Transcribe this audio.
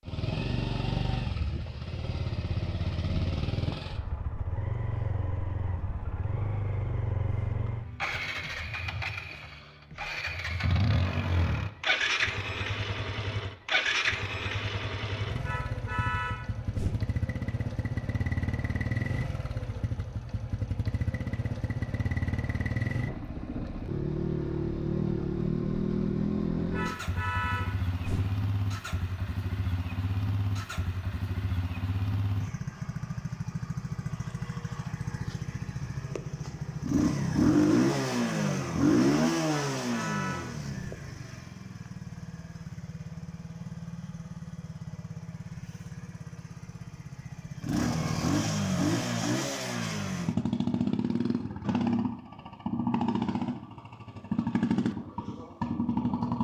(no speech)